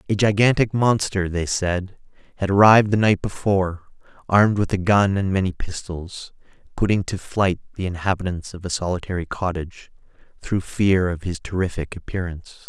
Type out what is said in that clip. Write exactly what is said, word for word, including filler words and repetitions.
A gigantic monster, they said, had arrived the night before, armed with a gun and many pistols, putting to flight the inhabitants of a solitary cottage, through fear of his terrific appearance.